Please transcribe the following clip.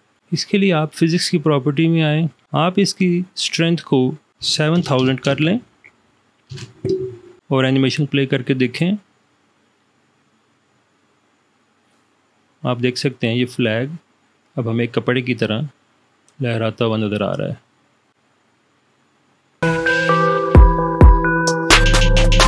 इसके लिए आप फिज़िक्स की प्रॉपर्टी में आएँ, आप इसकी स्ट्रेंथ को 7000 कर लें और एनिमेशन प्ले करके देखें। आप देख सकते हैं ये फ्लैग अब हमें कपड़े की तरह लहराता हुआ नज़र आ रहा है।